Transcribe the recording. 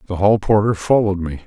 The hall porter followed me.